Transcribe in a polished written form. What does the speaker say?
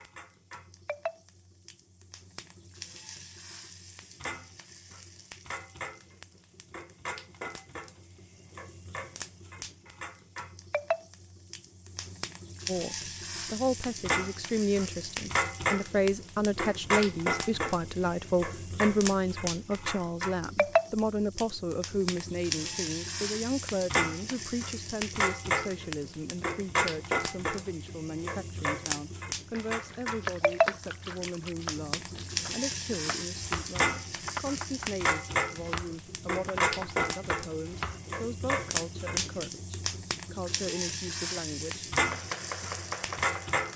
The whole passage is extremely interesting, and the phrase "unattached ladies" is quite delightful and reminds one of Charles Lamb. The modern apostle of whom Miss Naden sings is a young clergyman who preaches pantheistic socialism in the Free Church of some provincial manufacturing town, converts everybody except the woman whom he loves, and is killed in a street riot. Constance Naden's sixth volume, A Modern Apostle and Other Poems, shows both culture and courage. Culture in its use of language,